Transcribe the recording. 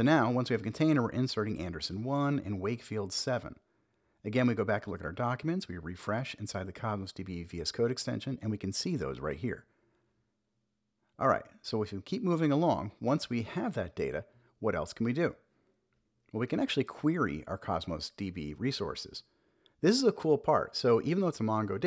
So now, once we have a container, we're inserting Anderson 1 and Wakefield 7. Again, we go back and look at our documents, we refresh inside the Cosmos DB VS Code extension, and we can see those right here. All right, so if we keep moving along, once we have that data, what else can we do? Well, we can actually query our Cosmos DB resources. This is a cool part. So even though it's a Mongo